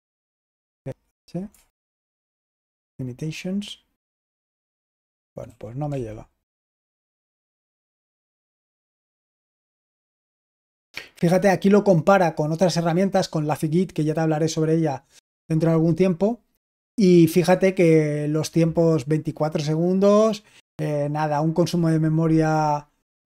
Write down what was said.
¿Sí? Limitations. Bueno, pues no me lleva. Fíjate, aquí lo compara con otras herramientas, con la Figit, que ya te hablaré sobre ella dentro de algún tiempo. Y fíjate que los tiempos 24 segundos, nada, un consumo de memoria